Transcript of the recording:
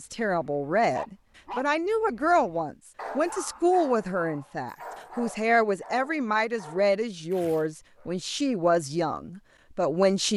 terrible red. But I knew a girl once, went to school with her in fact, whose hair was every mite as red as yours when she was young. But when she